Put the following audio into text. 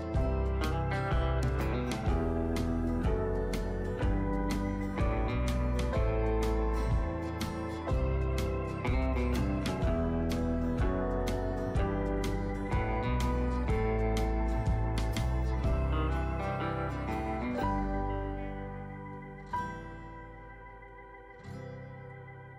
(no speech)